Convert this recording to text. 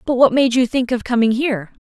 But what made you think of coming here?